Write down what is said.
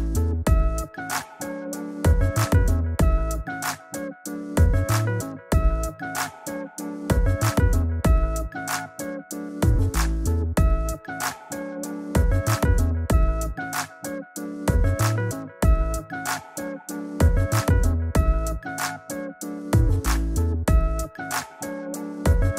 (no speech)